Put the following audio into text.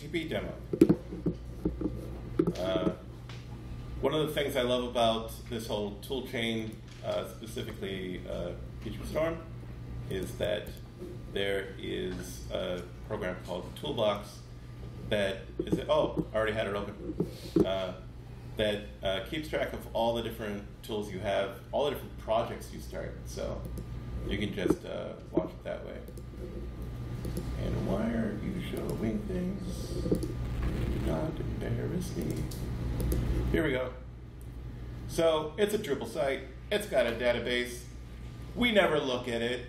CP demo. One of the things I love about this whole tool chain, specifically PHP Storm, is that there is a program called Toolbox that is, I already had it open, that keeps track of all the different tools you have, all the different projects you start. So you can just launch it that way. And why are you showing things? Do not embarrass me. Here we go. So it's a Drupal site. It's got a database. We never look at it.